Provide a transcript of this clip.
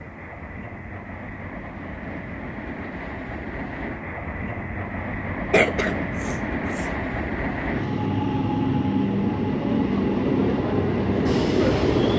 (no speech)